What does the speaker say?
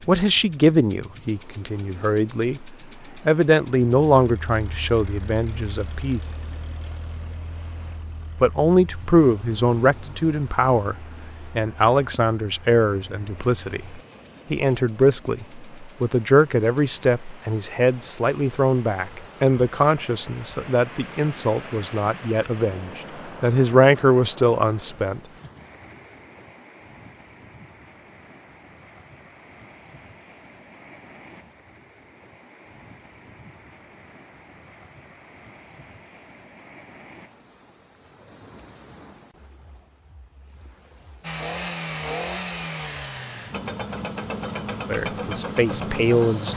"What has she given you?" he continued hurriedly, evidently no longer trying to show the advantages of peace, but only to prove his own rectitude and power, and Alexander's errors and duplicity. He entered briskly, with a jerk at every step and his head slightly thrown back, and the consciousness that the insult was not yet avenged, that his rancor was still unspent. His face pale and